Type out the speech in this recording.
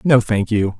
No thank you.